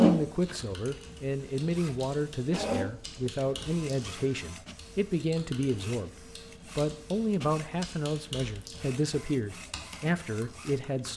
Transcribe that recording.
Applying the quicksilver and admitting water to this air without any agitation, it began to be absorbed, but only about half an ounce measure had disappeared after it had